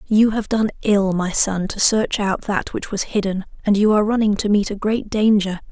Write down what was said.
You have done ill, my son, to search out that which was hidden, and you are running to meet a great danger.